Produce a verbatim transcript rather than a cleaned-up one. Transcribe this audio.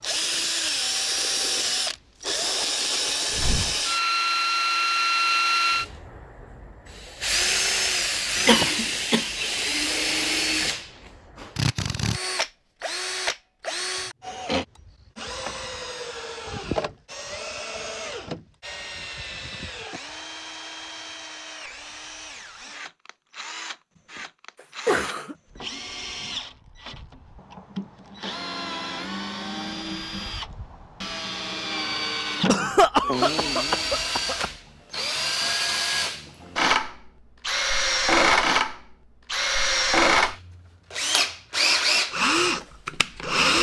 (no speech)